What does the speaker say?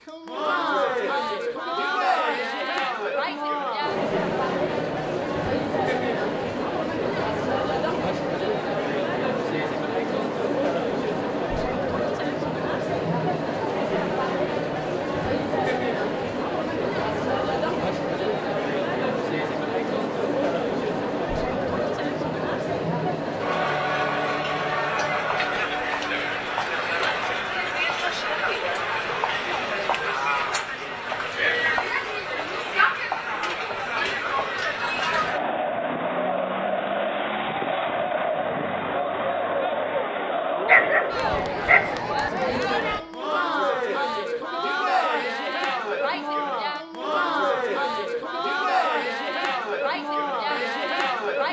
Come on. Do it. Right?